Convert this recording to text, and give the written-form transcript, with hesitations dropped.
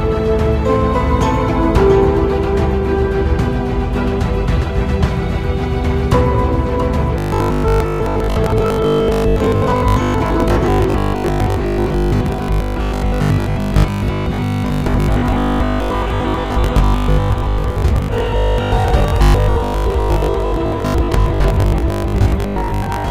(no speech)